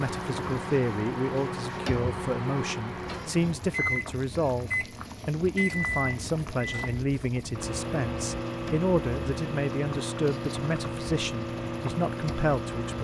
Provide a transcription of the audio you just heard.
metaphysical theory we ought as a cure for emotion seems difficult to resolve, and we even find some pleasure in leaving it in suspense, in order that it may be understood that a metaphysician is not compelled to explain